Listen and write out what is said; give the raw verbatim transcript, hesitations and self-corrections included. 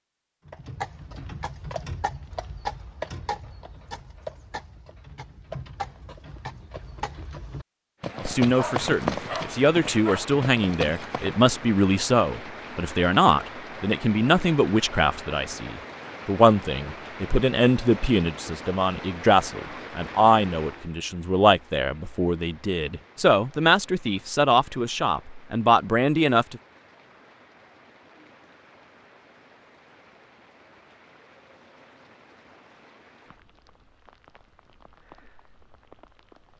Soon know for certain. If the other two are still hanging there, it must be really so. But if they are not, then it can be nothing but witchcraft that I see. For one thing, they put an end to the peonage system on Yggdrasil, and I know what conditions were like there before they did. So, the Master Thief set off to a shop and bought brandy enough to